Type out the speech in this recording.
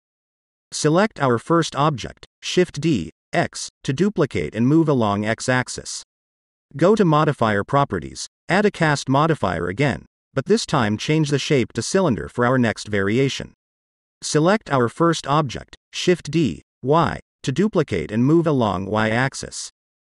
Select our first object, Shift-D, X, to duplicate and move along X-axis. Go to Modifier Properties, add a Cast modifier again, but this time change the shape to cylinder for our next variation. Select our first object, Shift-D, Y, to duplicate and move along Y-axis.